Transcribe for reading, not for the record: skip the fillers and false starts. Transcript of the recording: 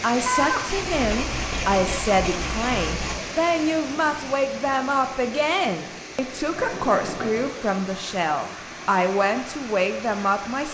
I said to him, I said decline, then you must wake them up again. I took a corkscrew from the shell. I went to wake them up myself.